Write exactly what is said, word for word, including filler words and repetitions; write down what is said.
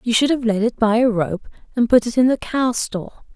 You should have led it by a rope and put it in the cow stall.